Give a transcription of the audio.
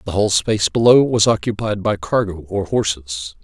The hull space below was occupied by cargo or horses.